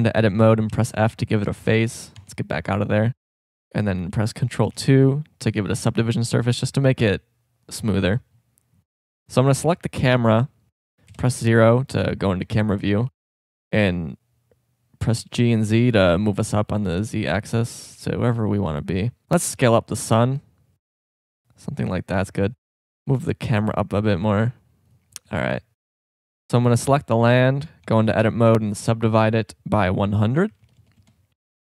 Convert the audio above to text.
into edit mode and press F to give it a face. Let's get back out of there. And then press Ctrl 2 to give it a subdivision surface just to make it smoother. So I'm going to select the camera, press 0 to go into camera view, and press G and Z to move us up on the Z axis to wherever we want to be. Let's scale up the sun. Something like that's good. Move the camera up a bit more. All right. So I'm going to select the land, go into edit mode and subdivide it by 100.